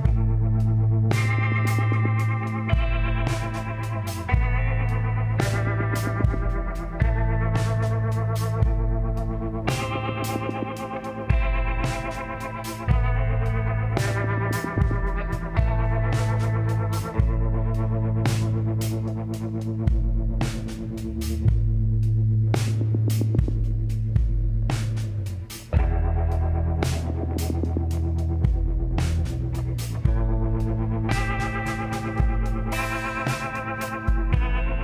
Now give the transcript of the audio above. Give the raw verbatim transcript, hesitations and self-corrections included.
(no speech)